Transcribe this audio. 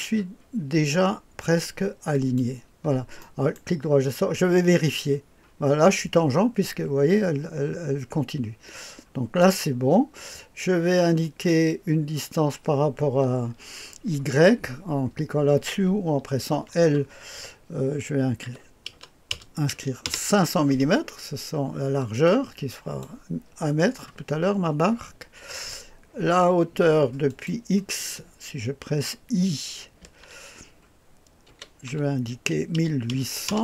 Je suis déjà presque aligné. Voilà. Alors, clic droit, je sors. Je vais vérifier. Voilà, je suis tangent puisque vous voyez, elle continue. Donc là, c'est bon. Je vais indiquer une distance par rapport à Y en cliquant là-dessus ou en pressant L. Je vais inscrire 500 mm. Ce sont la largeur qui sera 1 mètre tout à l'heure, ma marque. La hauteur depuis X, si je presse I, je vais indiquer 1800.